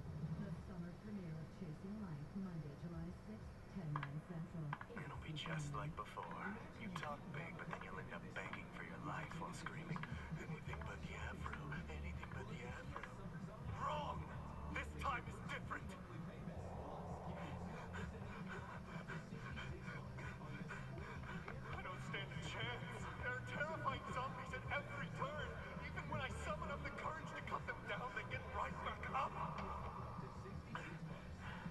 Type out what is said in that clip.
The summer premiere of Chasing Life, Monday, July 6th, 10, 9 Central. It'll be just like before. You talk big, but then you'll end up begging for your life while screaming, anything but the Afro, anything but the Afro. Wrong! This time is different! I don't stand a chance. There are terrifying zombies at every turn. Even when I summon up the courage to cut them down, they get right back up.